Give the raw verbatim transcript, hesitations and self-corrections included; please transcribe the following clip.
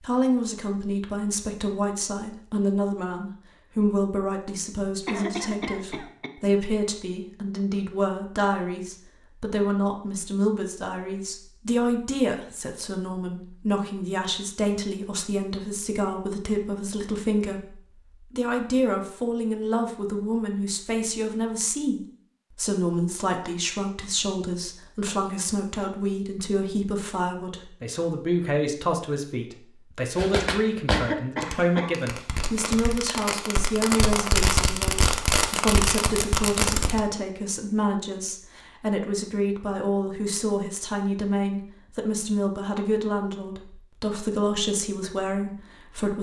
Carling was accompanied by Inspector Whiteside and another man, whom Wilbur rightly supposed was a detective. They appeared to be, and indeed were, diaries, but they were not Mister Milburgh's diaries. "The idea," said Sir Norman, knocking the ashes daintily off the end of his cigar with the tip of his little finger. "The idea of falling in love with a woman whose face you have never seen." Sir Norman slightly shrugged his shoulders and flung his smoked-out weed into a heap of firewood. "They saw the bouquets tossed to his feet. They saw the degree conferred and the diploma given." Mister Milburgh's house was the only residence on the road. The one accepted the quarters of caretakers and managers, and it was agreed by all who saw his tiny domain that Mister Milburgh had a good landlord. Doff the goloshes he was wearing, for it was